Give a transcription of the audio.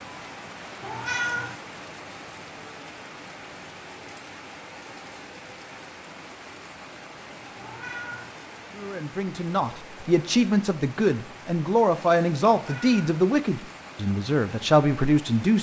And bring to naught the achievements of the good, and glorify and exalt the deeds of the wicked, and deserve that shall be produced in due